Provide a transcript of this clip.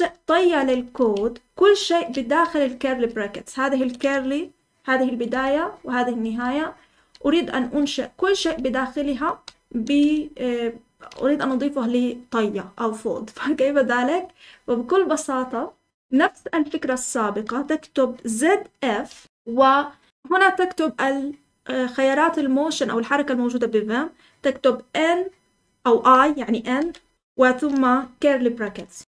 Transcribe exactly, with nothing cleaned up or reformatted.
طيل الكود كل شيء بداخل الكيرلي براكتس. هذه الكيرلي، هذه البداية وهذه النهاية، أريد أن أنشئ كل شيء بداخلها ب أريد أن أضيفه لطية أو فولد. فكيف ذلك؟ وبكل بساطة نفس الفكرة السابقة، تكتب زد إف وهنا تكتب الخيارات الموشن أو الحركة الموجودة بفيم، تكتب N أو I يعني N وثم كيرلي براكتس.